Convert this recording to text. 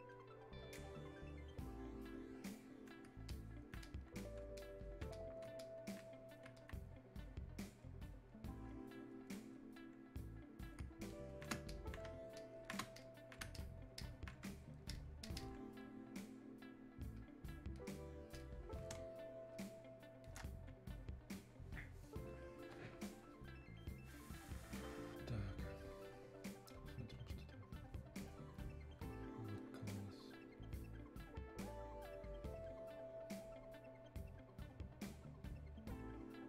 (no speech)